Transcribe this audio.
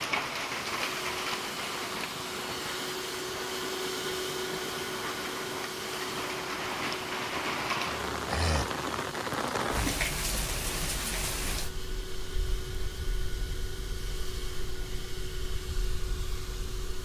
(no speech)